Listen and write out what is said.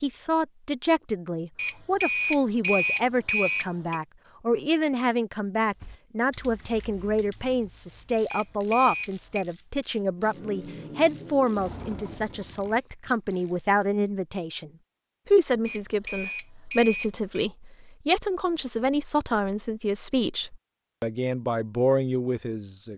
He thought dejectedly what a fool he was ever to have come back, or even having come back, not to have taken greater pains to stay up aloft instead of pitching abruptly head foremost into such a select company without an invitation. "Pooh," said Mrs. Gibson, meditatively, yet unconscious of any satire in Cynthia's speech. "Began by boring you with his